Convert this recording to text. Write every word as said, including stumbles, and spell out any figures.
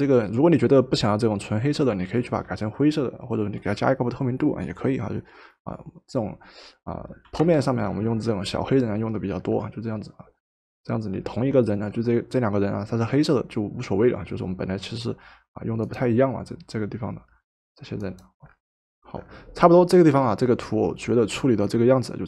这个如果你觉得不想要这种纯黑色的，你可以去把它改成灰色的，或者你给它加一个不透明度啊，也可以哈。就啊，这种啊剖面上面我们用这种小黑人啊用的比较多，就这样子啊。这样子你同一个人呢，就这这两个人啊，他是黑色的就无所谓了，就是我们本来其实啊用的不太一样了，这这个地方的这些人。好，差不多这个地方啊，这个图我觉得处理的这个样子就